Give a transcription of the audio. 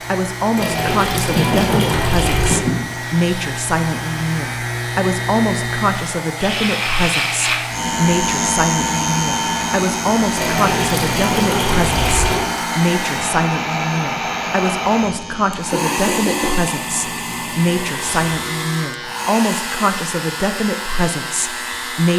I was almost conscious of a definite presence, nature silently near. I was almost conscious of a definite presence, nature silently near. I was almost conscious of a definite presence, nature silently near. I was almost conscious of a definite presence, nature silently near. Almost conscious of a definite presence, nature